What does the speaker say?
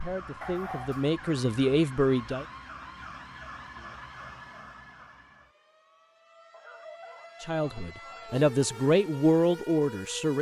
Hard to think of the makers of the Avebury childhood and of this great world order surrounding